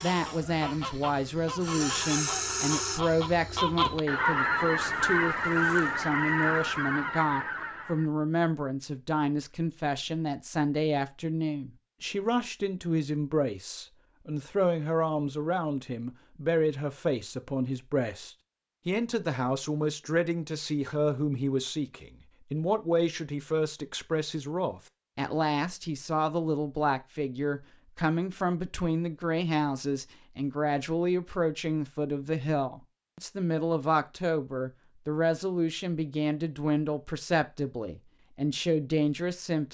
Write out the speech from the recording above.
That was Adam's wise resolution, and it throve excellently for the first 2 or 3 weeks on the nourishment it got from the remembrance of Dinah's confession that Sunday afternoon. She rushed into his embrace, and throwing her arms around him, buried her face upon his breast. He entered the house almost dreading to see her whom he was seeking. In what way should he first express his wrath? At last he saw the little black figure coming from between the gray houses and gradually approaching the foot of the hill. Since the middle of October, the resolution began to dwindle perceptibly and showed dangerous symptoms